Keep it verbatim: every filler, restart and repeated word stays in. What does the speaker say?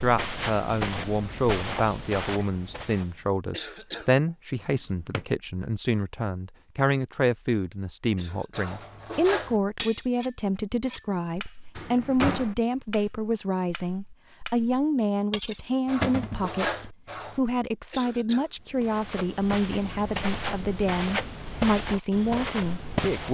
wrapped her own warm shawl about the other woman's thin shoulders. Then she hastened to the kitchen and soon returned, carrying a tray of food and a steaming hot drink. In the court which we have attempted to describe, and from which a damp vapour was rising, a young man with his hands in his pockets, who had excited much curiosity among the inhabitants of the den, might be seen walking. Dick